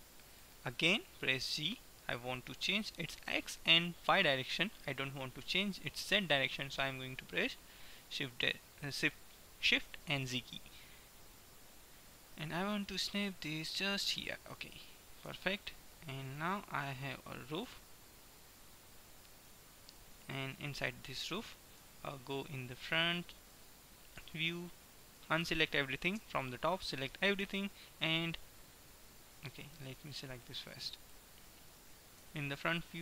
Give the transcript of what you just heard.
Again press G. I want to change its X and Y direction. I don't want to change its Z direction, so I am going to press Shift and Z key. And I want to snap this just here. Okay, perfect. And now I have a roof, and inside this roof go in the front view, unselect everything from the top, select everything, and okay, let me select this first. In the front view